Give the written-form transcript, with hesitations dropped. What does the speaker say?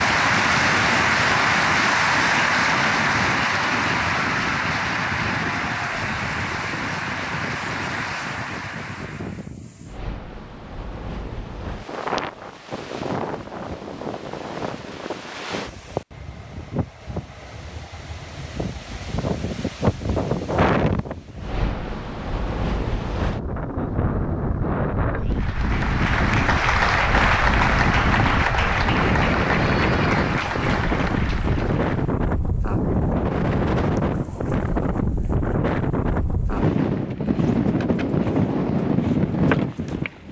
(no speech)